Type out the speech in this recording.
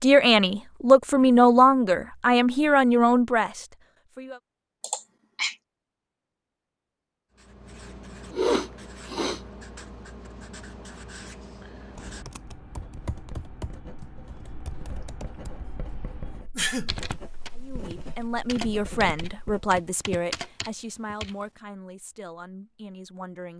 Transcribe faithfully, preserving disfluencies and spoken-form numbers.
Dear Annie, look for me no longer. I am here on your own breast. For you have... You weep, and let me be your friend, replied the spirit, as she smiled more kindly still on Annie's wondering